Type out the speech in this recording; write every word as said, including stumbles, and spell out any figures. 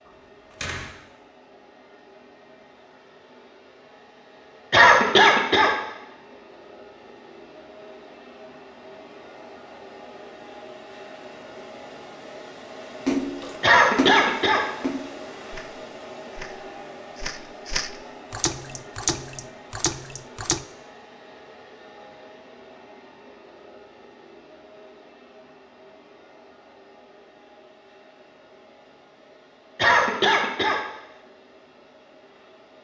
(no speech)